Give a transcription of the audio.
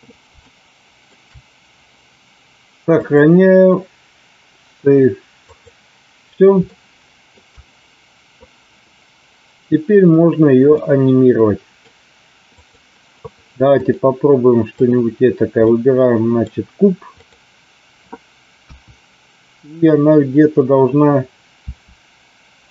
Сохраняю. Сейв. Все. Теперь можно ее анимировать. Давайте попробуем что-нибудь этакое. Выбираем, значит, куб. И она где-то должна